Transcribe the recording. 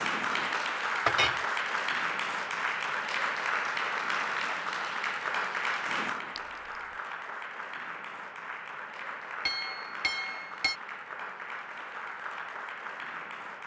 (no speech)